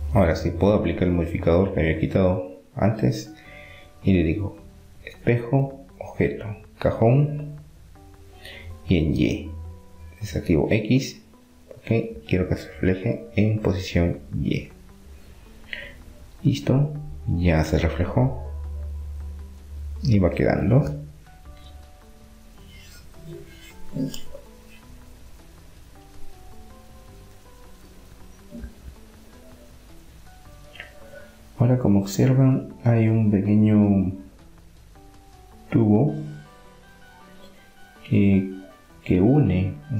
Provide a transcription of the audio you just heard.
Ahora sí puedo aplicar el modificador que había quitado antes y le digo espejo, objeto, cajón, y en Y desactivo X porque quiero que se refleje en posición Y. Listo, ya se reflejó y va quedando. Ahora, como observan, hay un pequeño tubo que une